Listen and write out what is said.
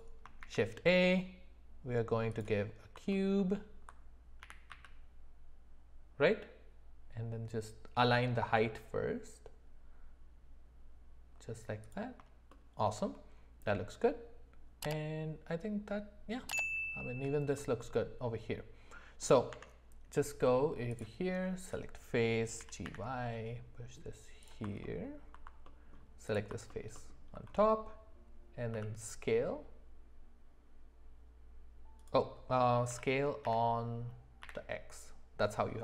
Shift A, we are going to give a cube, right? And then just align the height first, just like that. Awesome, that looks good. And I think that, yeah, I mean, even this looks good over here. So just go over here, select face, GY, push this here, select this face on top, and then scale. Oh, scale on the X. That's how you